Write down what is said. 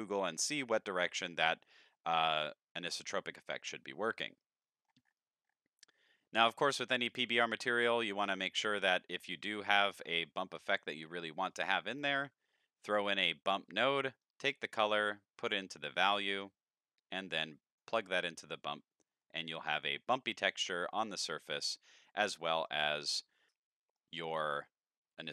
Google and see what direction that anisotropic effect should be working. Now, of course, with any PBR material, you want to make sure that if you do have a bump effect that you really want to have in there, throw in a bump node, take the color, put into the value, and then plug that into the bump, and you'll have a bumpy texture on the surface as well as your